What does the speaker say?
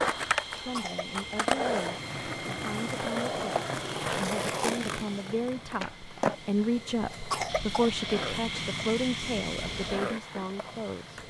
trembling in every leg, the hands upon the cliff, and had to stand upon the very top and reach up before she could catch the floating tail of the baby's long clothes.